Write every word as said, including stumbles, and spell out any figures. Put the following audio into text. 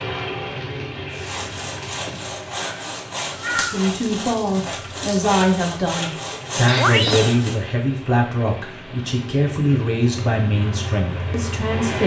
Too far, as I have done. Sam was ready with a heavy flat rock, which he carefully raised by main strength. Is transfixed.